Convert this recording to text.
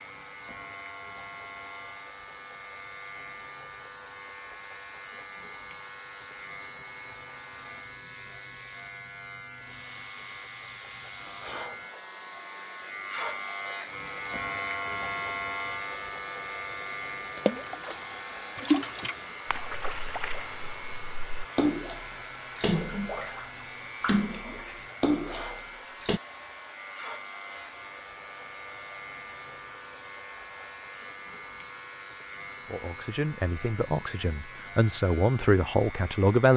Oxygen, anything but oxygen, and so on through the whole catalogue of elements.